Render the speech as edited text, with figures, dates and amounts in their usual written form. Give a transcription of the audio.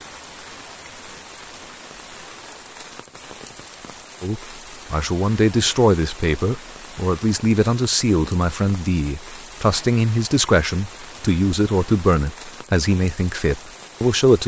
I shall one day destroy this paper, or at least leave it under seal to my friend D, trusting in his discretion to use it or to burn it, as he may think fit. I will show it to